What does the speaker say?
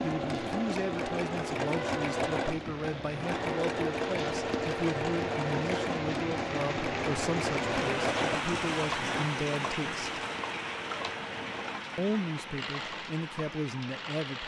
He would refuse advertisements of luxuries to a paper read by half the wealthier class if he had heard in the National Liberal Club or some such place that the paper was in bad taste. All newspapers and the capitalism that advertised